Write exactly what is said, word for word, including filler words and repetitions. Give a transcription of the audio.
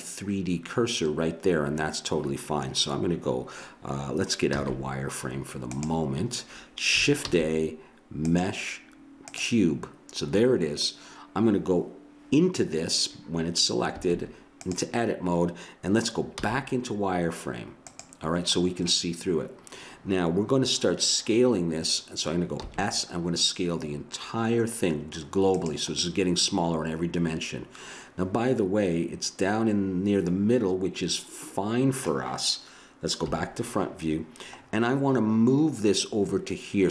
three D cursor right there, and that's totally fine. So I'm going to go, uh, let's get out a wireframe for the moment. Shift A, Mesh, Cube. So there it is. I'm going to go into this when it's selected, into edit mode, and let's go back into wireframe. All right, so we can see through it. Now we're going to start scaling this, and so I'm going to go S. I'm going to scale the entire thing just globally, so this is getting smaller in every dimension. Now, by the way, it's down in near the middle, which is fine for us. Let's go back to front view, and I want to move this over to here.